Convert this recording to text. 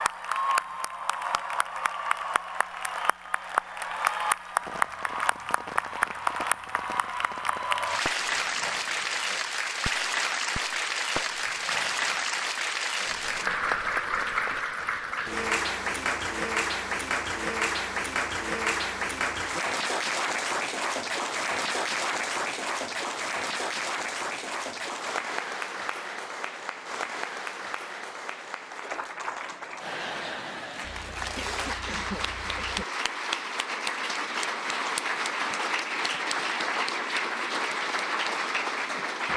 (no speech)